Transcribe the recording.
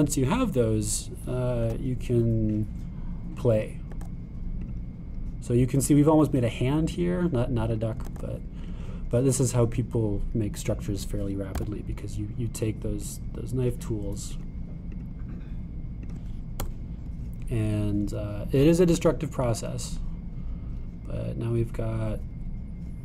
Once you have those, you can play. So you can see we've almost made a hand here, not a duck, but this is how people make structures fairly rapidly, because you take those knife tools, and it is a destructive process. But now we've got